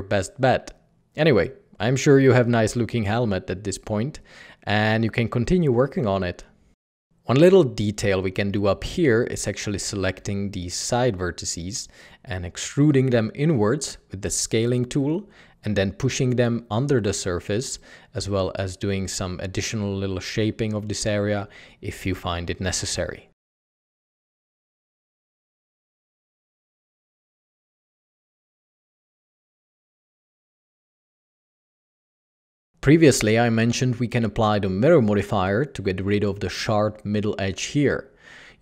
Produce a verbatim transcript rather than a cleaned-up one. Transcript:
best bet. Anyway, I'm sure you have nice looking helmet at this point, and you can continue working on it. One little detail we can do up here is actually selecting these side vertices and extruding them inwards with the scaling tool, and then pushing them under the surface, as well as doing some additional little shaping of this area if you find it necessary. Previously I mentioned we can apply the mirror modifier to get rid of the sharp middle edge here.